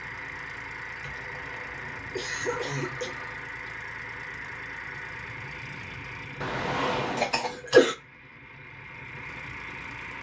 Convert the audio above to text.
(no speech)